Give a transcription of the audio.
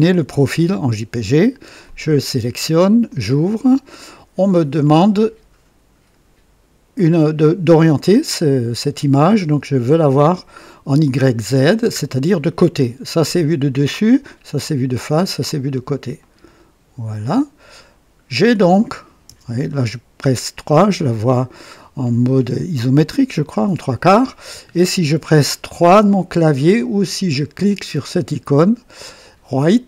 le profil en JPG, je le sélectionne, j'ouvre, on me demande d'orienter cette image, donc je veux la voir en YZ, c'est-à-dire de côté. Ça c'est vu de dessus, ça c'est vu de face, ça c'est vu de côté. Voilà. J'ai donc, là je presse 3, je la vois en mode isométrique, je crois, en 3/4. Et si je presse 3 de mon clavier ou si je clique sur cette icône, right,